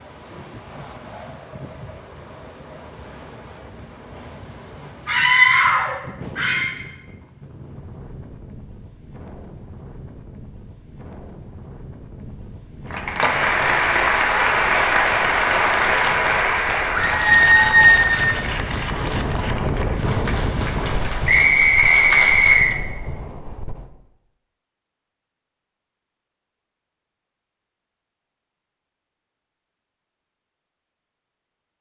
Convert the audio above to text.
(no speech)